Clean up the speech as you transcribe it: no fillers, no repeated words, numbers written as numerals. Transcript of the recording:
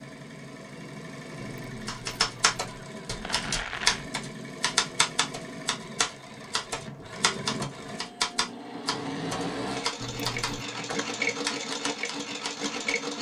(no speech)